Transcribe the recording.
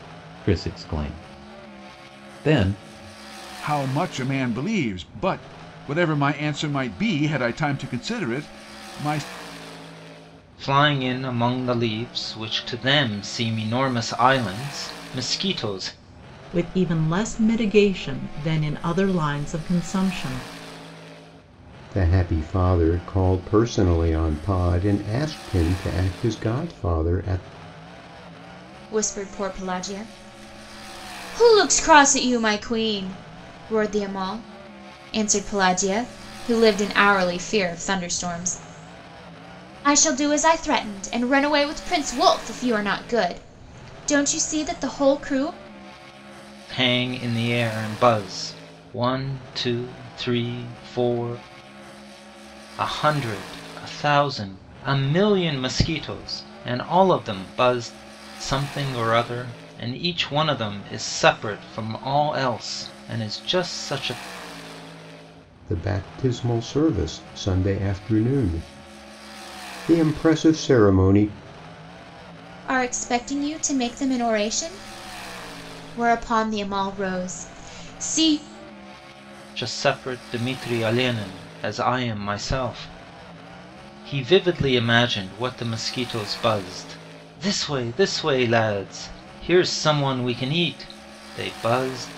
Chris exclaimed. Then, "How much a man believes, but whatever my answer might be, had I time to consider it, my..." Flying in among the leaves, which to them seem enormous islands, mosquitoes, with even less mitigation than in other lines of consumption. The happy father called personally on Pod and asked him to act as godfather at... whispered poor Pelagia. "Who looks cross at you, my queen?" roared the Amal, answered Pelagia, who lived in hourly fear of thunderstorms. "I shall do as I threatened, and run away with Prince Wolf if you are not good. Don't you see that the whole crew hang in the air and buzz? 1, 2, 3, 4... 100, 1,000, 1,000,000 mosquitoes, and all of them buzz something or other, and each one of them is separate from all else, and is just such a..." The baptismal service, Sunday afternoon. The impressive ceremony. "Are expecting you to make them an oration?" Whereupon the Amal rose. "See..." "Just separate Dmitri Olenin, as I am myself." He vividly imagined what the mosquitoes buzzed. This way, lads! Here's someone we can eat!" They buzzed